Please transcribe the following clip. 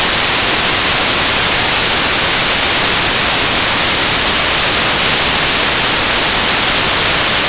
(no speech)